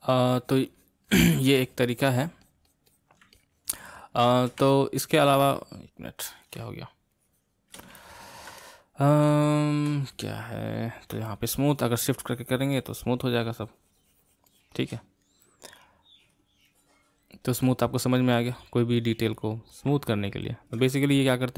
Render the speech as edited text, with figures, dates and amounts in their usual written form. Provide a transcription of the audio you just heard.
तो ये एक तरीका है। तो इसके अलावा एक मिनट, क्या हो गया, क्या है, तो यहाँ पे स्मूथ अगर शिफ्ट करके करेंगे तो स्मूथ हो जाएगा सब, ठीक है। तो स्मूथ आपको समझ में आ गया, कोई भी डिटेल को स्मूथ करने के लिए। तो बेसिकली ये क्या करता है,